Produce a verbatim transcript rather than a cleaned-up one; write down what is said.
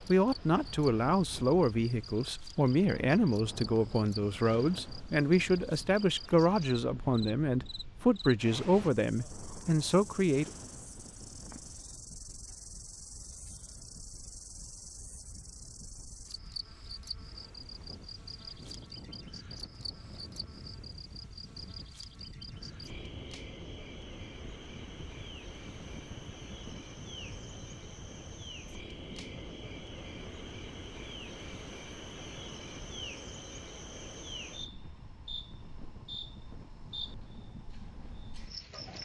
We ought not to allow slower vehicles or mere animals to go upon those roads, and we should establish garages upon them and footbridges over them, and so create